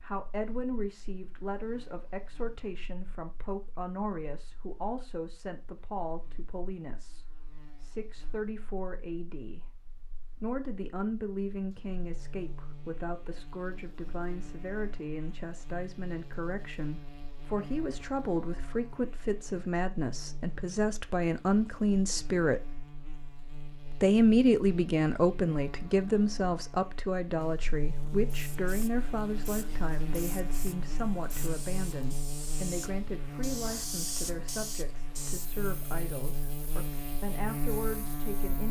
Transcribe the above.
how Edwin received letters of exhortation from Pope Honorius, who also sent the pall to Paulinus, 634 AD. Nor did the unbelieving king escape without the scourge of divine severity in chastisement and correction, for he was troubled with frequent fits of madness, and possessed by an unclean spirit. They immediately began openly to give themselves up to idolatry, which, during their father's lifetime, they had seemed somewhat to abandon, and they granted free license to their subjects to serve idols, and afterwards taken